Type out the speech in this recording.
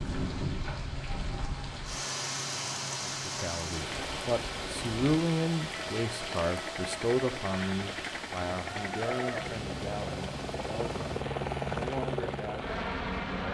But cerulean waste carb bestowed upon me by a Hungarian friend of Galen no longer had